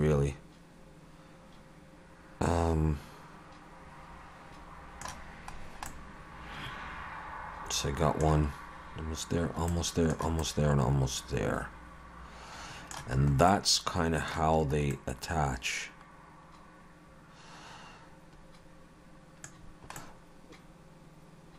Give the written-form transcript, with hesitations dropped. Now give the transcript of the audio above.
really. So I got one. Almost there, almost there, almost there, and almost there. And that's kind of how they attach.